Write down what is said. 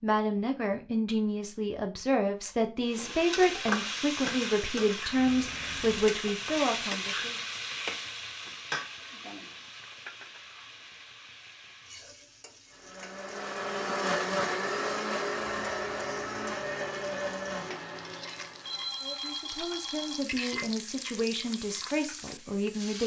Madame Necker ingeniously observes that these favourite and frequently repeated terms with which we fill our conversation. If we suppose him to be in a situation disgraceful or even ridiculous,